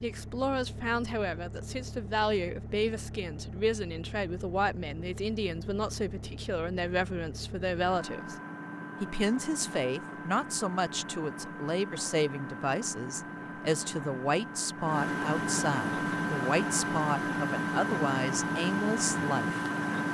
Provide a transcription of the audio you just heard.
The explorers found, however, that since the value of beaver skins had risen in trade with the white men, these Indians were not so particular in their reverence for their relatives. He pins his faith not so much to its labor-saving devices as to the white spot outside, the white spot of an otherwise aimless life.